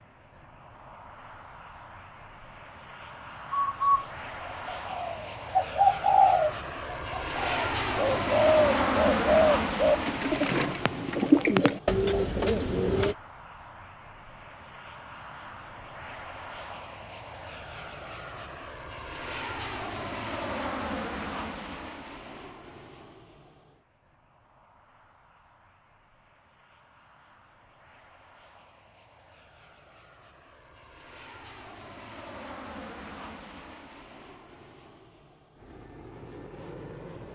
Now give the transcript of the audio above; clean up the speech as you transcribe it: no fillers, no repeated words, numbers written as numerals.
(no speech)